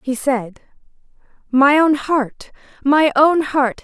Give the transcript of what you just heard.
he said. My own heart,